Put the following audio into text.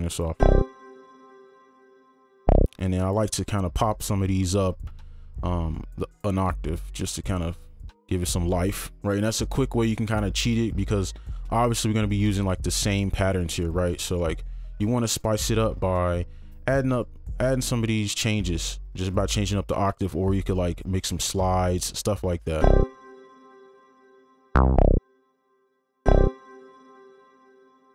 this off. And then I like to kind of pop some of these up an octave just to kind of give it some life, right? And that's a quick way you can kind of cheat it, because obviously we're going to be using like the same patterns here, right? So like you want to spice it up by adding some of these changes just by changing up the octave, or you could like make some slides, stuff like that.